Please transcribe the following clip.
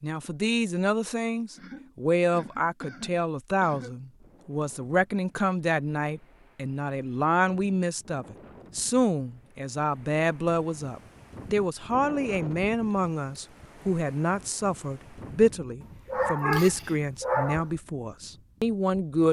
Now for these and other things, whereof I could tell 1,000, was the reckoning come that night, and not a line we missed of it. Soon as our bad blood was up, there was hardly a man among us who had not suffered bitterly from the miscreants now before us. Any one good